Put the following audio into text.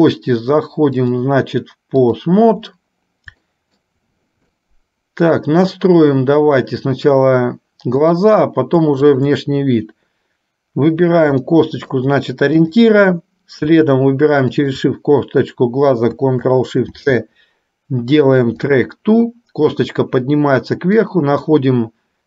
гости, заходим, значит, в POS-мод. Так, настроим давайте сначала глаза, а потом уже внешний вид. Выбираем косточку, значит, ориентира. Следом выбираем через Shift косточку глаза, Ctrl-Shift-C. Делаем Track to. Косточка поднимается кверху. Находим